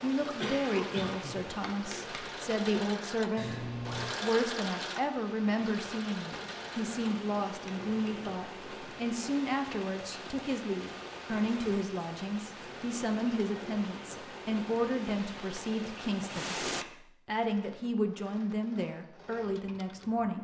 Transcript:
"You look very ill, Sir Thomas," said the old servant. "Worse than I ever remember seeing you." He seemed lost in gloomy thought, and soon afterwards took his leave. Turning to his lodgings, he summoned his attendants and ordered them to proceed to Kingston, adding that he would join them there early the next morning.